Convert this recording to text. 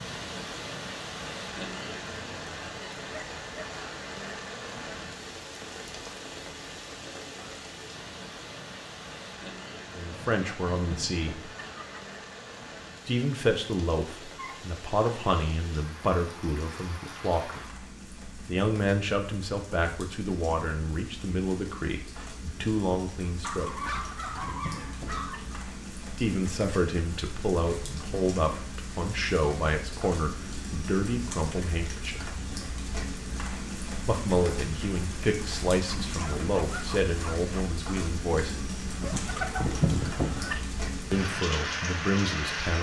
The French were on the sea. Stephen fetched a loaf and a pot of honey in the butter cooler from his locker. The young man shoved himself backward through the water and reached the middle of the creek in 2 long, clean strokes. Stephen suffered him to pull out and hold up on show by its corner a dirty, crumpled handkerchief. Buck Mulligan, hewing thick slices from the loaf, said in an old woman's wheezing voice, "For the brims of his town."